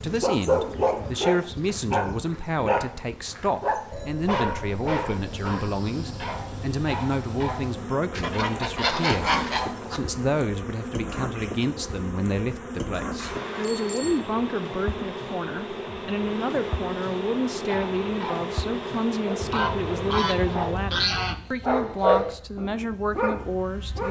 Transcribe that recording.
To this end, the sheriff's messenger was empowered to take stock and inventory of all furniture and belongings, and to make note of all things broken or in disrepair, since those would have to be counted against them when they left the place. There was a wooden bunker berth in a corner, and in another corner a wooden stair leading above, so clumsy and steep that it was little better than a ladder. Creaking of blocks, to the measured working of oars, to the